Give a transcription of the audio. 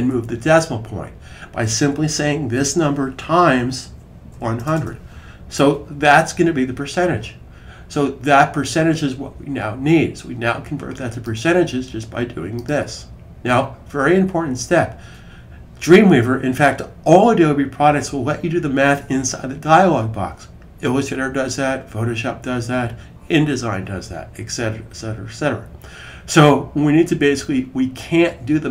move the decimal point by simply saying this number times 100. So that's going to be the percentage. So that percentage is what we now need. So we now convert that to percentages just by doing this. Now, very important step. Dreamweaver, in fact, all Adobe products will let you do the math inside the dialog box. Illustrator does that, Photoshop does that, InDesign does that, etc., etc., etc. So we need to basically, we can't do the